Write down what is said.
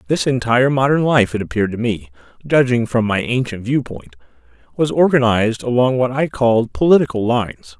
This entire modern life, it appeared to me, judging from my ancient viewpoint, was organized along what I called political lines.